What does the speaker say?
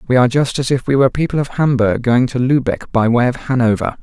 We are just as if we were people of Hamburg going to Lübeck by way of Hanover.